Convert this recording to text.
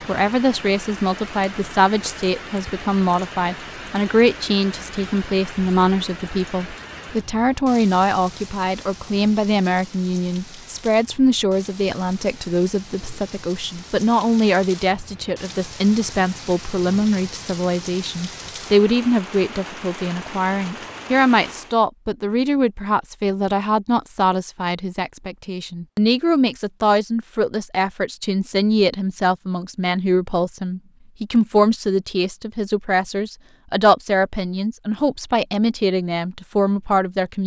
Wherever this race is multiplied, the savage state has become modified, and a great change has taken place in the manners of the people. The territory now occupied or claimed by the American Union spreads from the shores of the Atlantic to those of the Pacific Ocean. But not only are they destitute of this indispensable preliminary to civilization, they would even have great difficulty in acquiring it. Here I might stop, but the reader would perhaps feel that I had not satisfied his expectation. The Negro makes 1,000 fruitless efforts to insinuate himself amongst men who repulse him. He conforms to the taste of his oppressors, adopts their opinions, and hopes by imitating them to form a part of their community.